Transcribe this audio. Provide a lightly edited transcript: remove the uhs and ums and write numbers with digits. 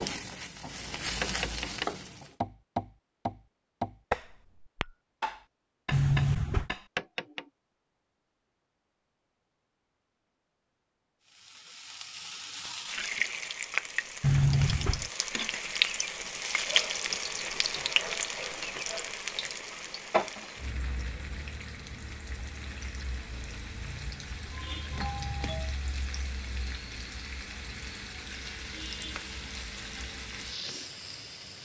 (no speech)